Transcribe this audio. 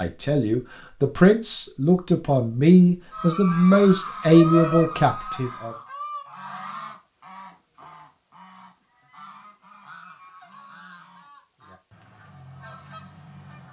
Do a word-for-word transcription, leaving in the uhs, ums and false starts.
I tell you, the prince looked upon me as the most amiable captive of